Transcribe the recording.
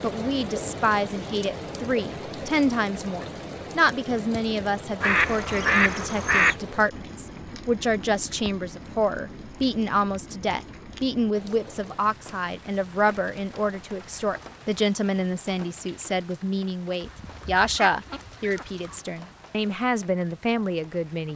but we despise and hate it 10 times more. Not because many of us have been tortured in the detective departments, which are just chambers of horror, beaten almost to death, beaten with whips of oxhide and of rubber in order to extort. The gentleman in the sandy suit said with meaning weight. Yasha, he repeated sternly. The name has been in the family a good many